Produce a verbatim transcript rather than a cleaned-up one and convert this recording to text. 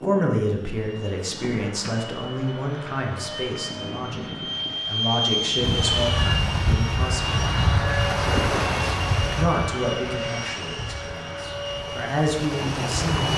Formerly it appeared that experience left only one kind of space in logic, and logic should this one kind be impossible, not to what we can actually experience. For as we can see,